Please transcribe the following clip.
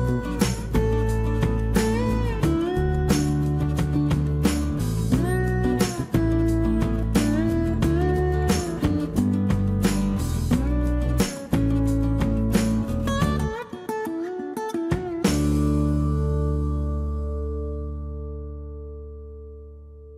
(no speech)